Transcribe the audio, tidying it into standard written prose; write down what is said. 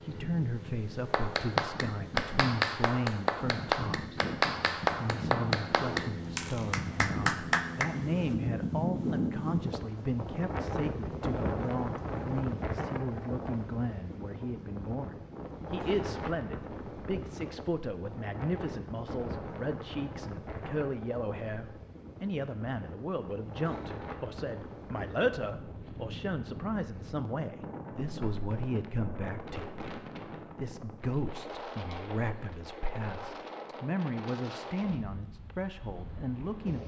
She turned her face upward to the sky between swaying fir tops, and he saw the reflection of a star in her eye. That name had all unconsciously been kept sacred to the broad, green, seaward-looking glen where he had been born. "He is splendid. Big 6-footer with magnificent muscles, red cheeks, and curly yellow hair. Any other man in the world would have jumped, or said, 'My Lurter,' or shown surprise in some way." This was what he had come back to. This ghost and wreck of his past. Memory was of standing on its threshold and looking